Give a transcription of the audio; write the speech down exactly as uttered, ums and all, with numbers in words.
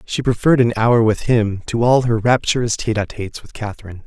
She preferred an hour with him to all her rapturous tete-a-tetes with Catherine.